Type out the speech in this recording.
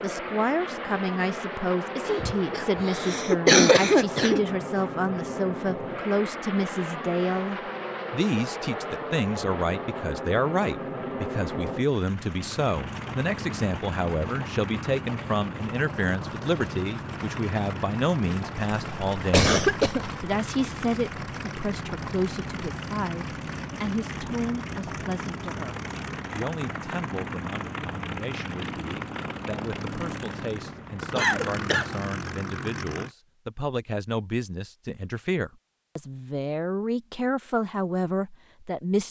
"The squire's coming, I suppose, isn't he?" said Mrs. Hearn, as she seated herself on the sofa close to Mrs. Dale. These teach that things are right because they are right, because we feel them to be so. The next example, however, shall be taken from an interference with liberty which we have by no means passed all danger. But as he said it, he pressed her closer to his side, and his tone was pleasant to her. The only tenable from under condemnation would be that with the personal tastes and self-regarding concern of individuals, the public has no business to interfere. I was very careful, however, that Mr.